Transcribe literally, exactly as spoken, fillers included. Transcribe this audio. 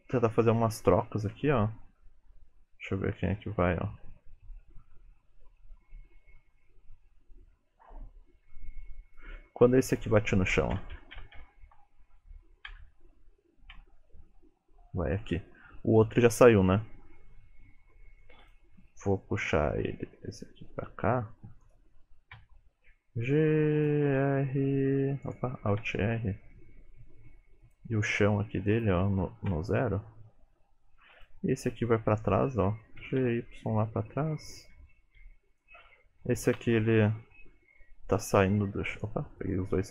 Vou tentar fazer umas trocas aqui, ó. Deixa eu ver quem é que vai, ó. Quando esse aqui bate no chão, ó. Vai aqui. O outro já saiu, né? Vou puxar ele, esse aqui pra cá. G, R, opa, Alt R. E o chão aqui dele, ó, no, no zero. E esse aqui vai pra trás, ó. G, Y lá pra trás. Esse aqui ele tá saindo do... Opa, peguei os dois